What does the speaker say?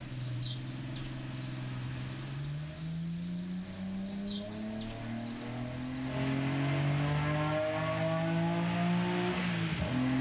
(no speech)